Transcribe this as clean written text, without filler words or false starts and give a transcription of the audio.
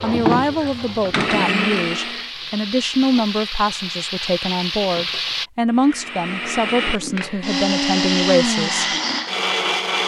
On the arrival of the boat at Baton Rouge, an additional number of passengers were taken on board, and amongst them several persons who had been attending the races.